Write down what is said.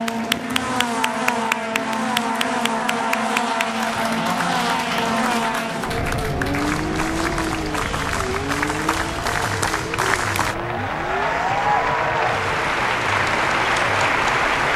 (no speech)